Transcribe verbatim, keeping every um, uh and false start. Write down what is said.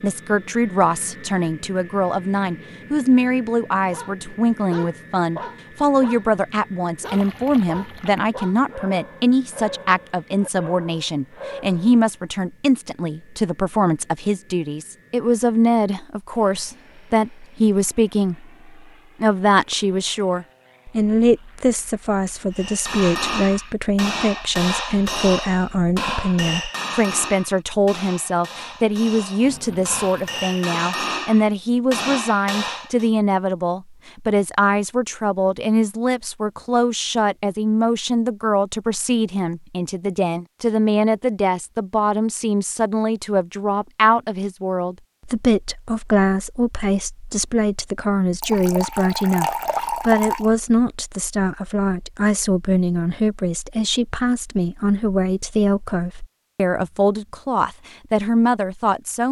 Miss Gertrude Ross, turning to a girl of nine whose merry blue eyes were twinkling with fun. Follow your brother at once and inform him that I cannot permit any such act of insubordination, and he must return instantly to the performance of his duties. It was of Ned, of course, that he was speaking. Of that she was sure. And let this suffice for the dispute raised between the factions and for our own opinion. Frank Spencer told himself that he was used to this sort of thing now, and that he was resigned to the inevitable. But his eyes were troubled, and his lips were close shut as he motioned the girl to precede him into the den. To the man at the desk, the bottom seemed suddenly to have dropped out of his world. The bit of glass or paste displayed to the coroner's jury was bright enough, but it was not the star of light I saw burning on her breast as she passed me on her way to the alcove. Of folded cloth that her mother thought so